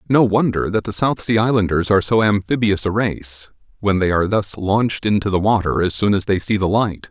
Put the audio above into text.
No wonder that the South Sea Islanders are so amphibious a race, when they are thus launched into the water as soon as they see the light.